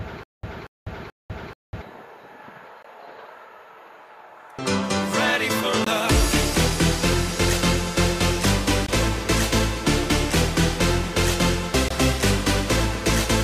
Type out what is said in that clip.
(no speech)